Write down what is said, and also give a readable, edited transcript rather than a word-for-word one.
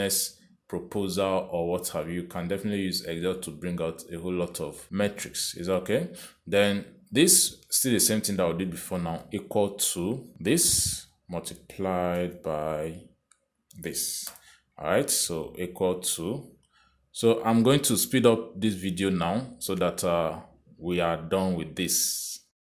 proposal or what have you, can definitely use Excel to bring out a whole lot of metrics. Is that okay? Then this still the same thing that we did before now, equal to this multiplied by this. All right, so equal to, so I'm going to speed up this video now so that we are done with this.